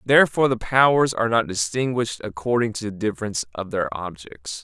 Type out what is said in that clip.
Therefore, the powers are not distinguished according to the difference of their objects.